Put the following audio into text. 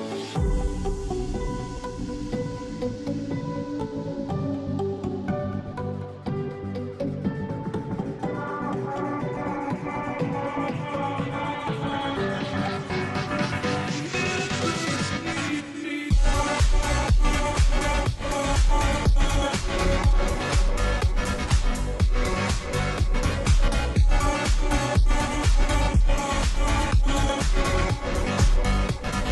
(no speech)